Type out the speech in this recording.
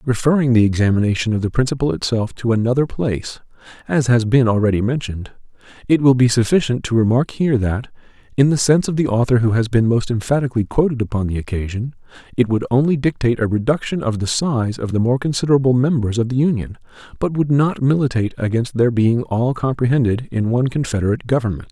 referring the examination of the principle itself to another place, as has been already mentioned, it will be sufficient to remark here that, in the sense of the author who has been most emphatically quoted upon the occasion, it would only dictate a reduction of the size of the more considerable members of the Union, but would not militate against their being all comprehended in one confederate government.